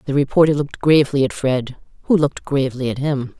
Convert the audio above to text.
The reporter looked gravely at Fred, who looked gravely at him.